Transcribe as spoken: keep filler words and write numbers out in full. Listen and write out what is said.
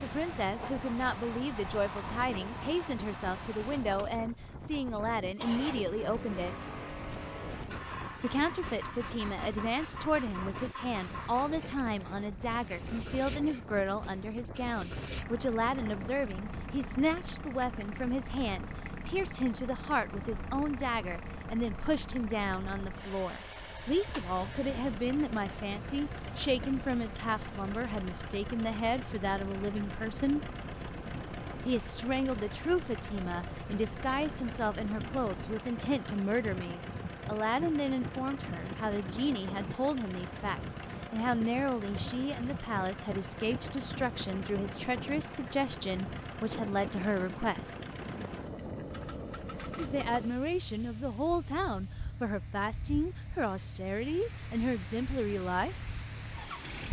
The princess, who could not believe the joyful tidings, hastened herself to the window and, seeing Aladdin, immediately opened it. The counterfeit Fatima advanced toward him with his hand all the time on a dagger concealed in his girdle under his gown, which Aladdin observing, he snatched the weapon from his hand, pierced him to the heart with his own dagger, and then pushed him down on the floor. Least of all could it have been that my fancy, shaken from its half slumber, had mistaken the head for that of a living person. He has strangled the true Fatima, and disguised himself in her clothes with intent to murder me." Aladdin then informed her how the genie had told him these facts, and how narrowly she and the palace had escaped destruction through his treacherous suggestion which had led to her request. "Is the admiration of the whole town for her fasting, her austerities, and her exemplary life?"